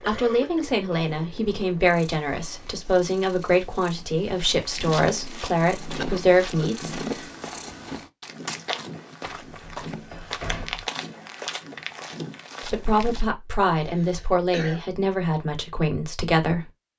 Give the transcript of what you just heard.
After leaving St. Helena he became very generous, disposing of a great quantity of ship's stores, claret, preserved meats, but Prophet Pride and this poor lady had never had much acquaintance together.